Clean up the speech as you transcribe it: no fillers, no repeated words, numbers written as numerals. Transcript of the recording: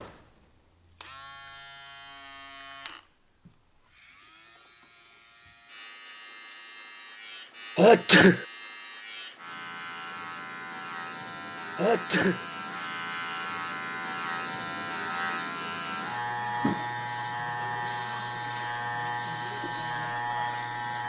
(no speech)